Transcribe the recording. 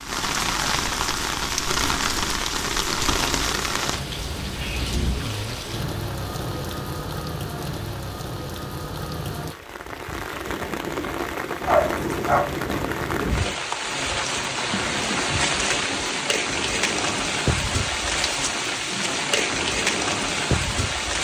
(no speech)